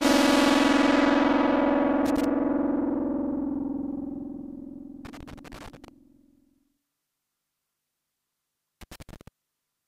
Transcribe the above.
(no speech)